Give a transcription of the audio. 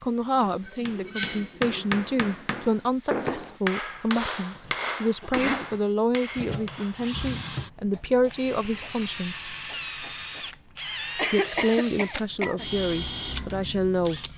Conrart obtained a compensation due to an unsuccessful combatant. He was praised for the loyalty of his intention and the purity of his conscience. He exclaimed in a passion of fury, "But I shall know!